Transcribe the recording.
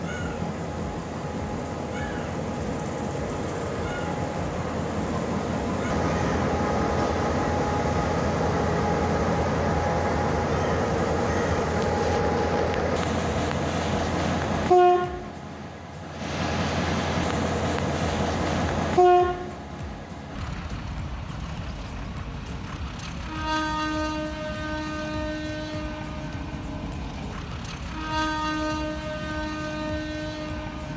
(no speech)